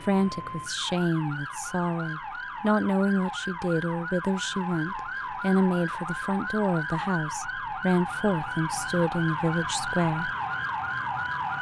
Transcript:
frantic with shame, with sorrow, not knowing what she did or whither she went, Anna made for the front door of the house, ran forth and stood in the village square.